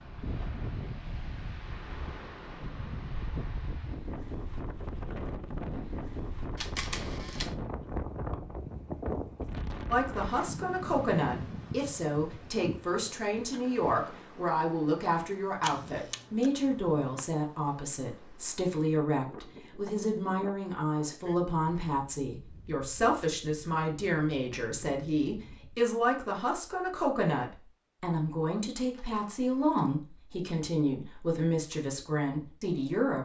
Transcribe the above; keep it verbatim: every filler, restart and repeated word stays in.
Like the husk on a coconut? If so, take first train to New York, where I will look after your outfit." Major Doyle sat opposite, stiffly erect, with his admiring eyes full upon Patsy. "Your selfishness, my dear Major," said he, "is like the husk on a coconut." "And I'm going to take Patsy along," he continued, with a mischievous grin, "see to Europe.